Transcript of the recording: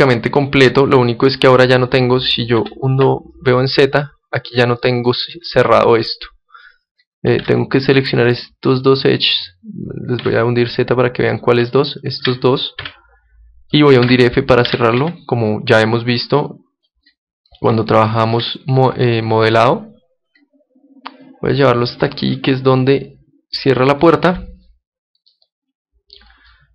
prácticamente completo. Lo único es que ahora ya no tengo, si yo veo en Z, aquí ya no tengo cerrado esto. Tengo que seleccionar estos dos edges. Les voy a hundir Z para que vean cuáles dos, estos dos, y voy a hundir F para cerrarlo, como ya hemos visto cuando trabajamos modelado. Voy a llevarlo hasta aquí, que es donde cierra la puerta.